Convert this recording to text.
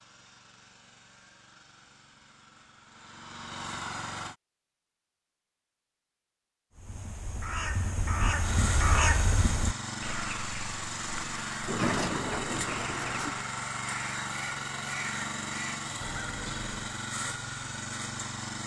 (no speech)